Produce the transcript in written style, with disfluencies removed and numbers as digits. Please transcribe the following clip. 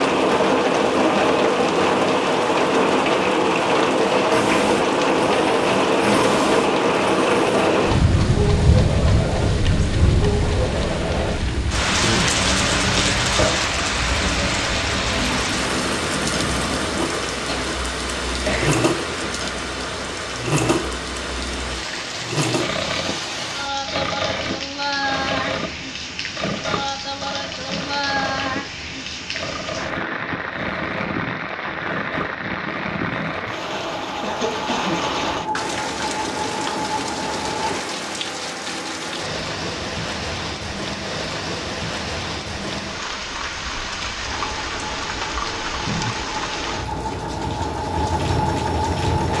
(no speech)